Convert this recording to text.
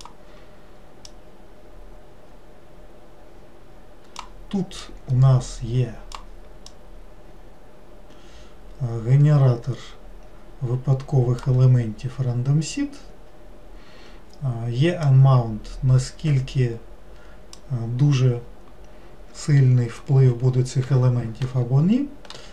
Тут у нас є генератор випадкових елементів Random Seed. Є unmount, наскільки дуже сильний вплив буде цих елементів або ні.